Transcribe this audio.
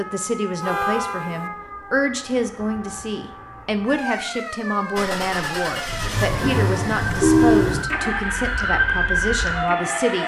that the city was no place for him, urged his going to sea, and would have shipped him on board a man of war. But Peter was not disposed to consent to that proposition while the city